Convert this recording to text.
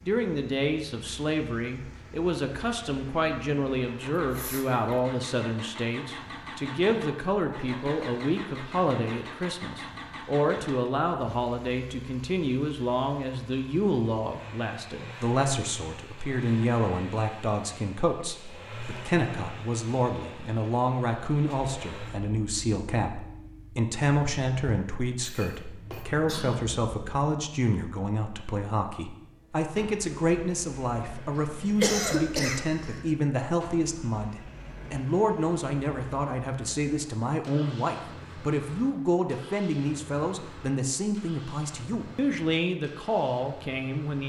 During the days of slavery, it was a custom quite generally observed throughout all the southern states to give the colored people a week of holiday at Christmas, or to allow the holiday to continue as long as the Yule log lasted. The lesser sort appeared in yellow and black dogskin coats, but Kennicott was lordly in a long raccoon ulster and a new seal cap. In tam o' shanter and tweed skirt, Carol felt herself a college junior going out to play hockey. I think it's a greatness of life, a refusal to be content with even the healthiest mud. And Lord knows I never thought I'd have to say this to my own wife. But if you go defending these fellows, then the same thing applies to you. Usually the call came when the